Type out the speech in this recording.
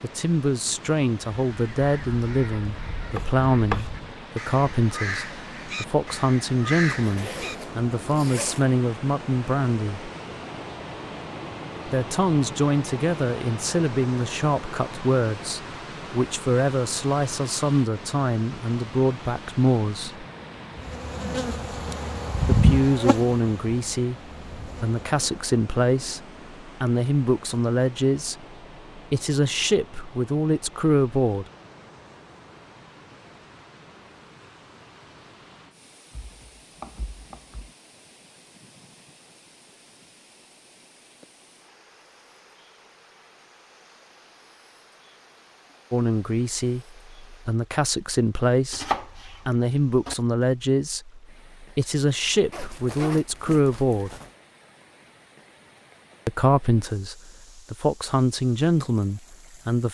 The timbers strain to hold the dead and the living, the ploughmen, the carpenters, the fox-hunting gentlemen, and the farmers smelling of mutton brandy. Their tongues join together in syllabing the sharp-cut words, which forever slice asunder time and the broad-backed moors. The pews are worn and greasy, and the cassocks in place, and the hymn books on the ledges. It is a ship with all its crew aboard. Worn and greasy, and the cassocks in place, and the hymn books on the ledges. It is a ship with all its crew aboard. The carpenters, the fox-hunting gentlemen, and the